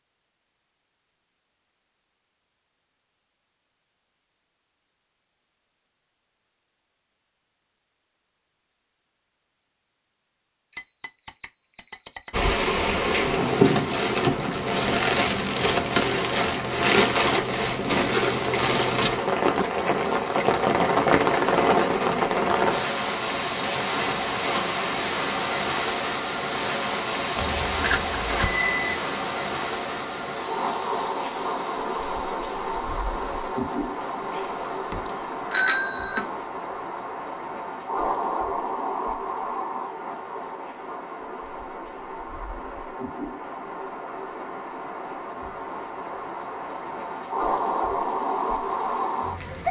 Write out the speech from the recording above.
(no speech)